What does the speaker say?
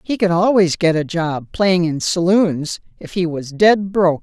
He could always get a job playing in saloons if he was dead broke.